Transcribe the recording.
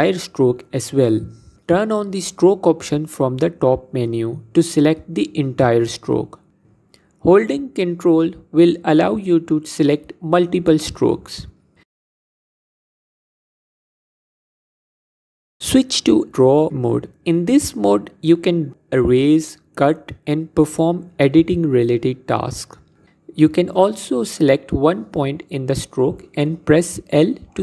tire stroke as well. Turn on the stroke option from the top menu to select the entire stroke. Holding Ctrl will allow you to select multiple strokes. Switch to draw mode. In this mode, you can erase, cut and perform editing related tasks. You can also select one point in the stroke and press L to